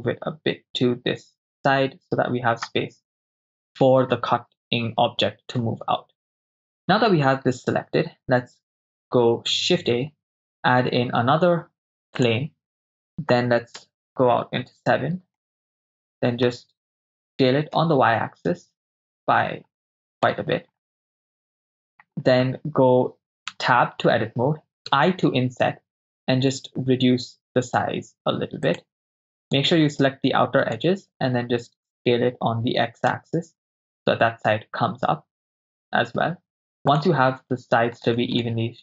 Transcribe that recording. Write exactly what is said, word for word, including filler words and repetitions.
it a bit to this side so that we have space for the cutting object to move out. Now that we have this selected, let's go Shift A, add in another plane. Then let's go out into seven. Then just scale it on the y-axis by quite a bit. Then go Tab to edit mode, I to inset, and just reduce the size a little bit. Make sure you select the outer edges and then just scale it on the x-axis so that side comes up as well. Once you have the sides to be evenly